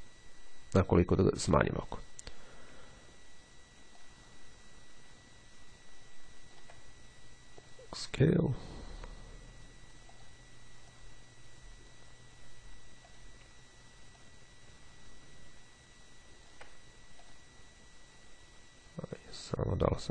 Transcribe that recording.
Na koliko da ga smanjimo oko. Scale. Samo dao sam